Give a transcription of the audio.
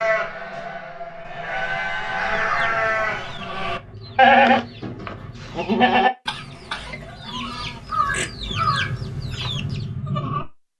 (no speech)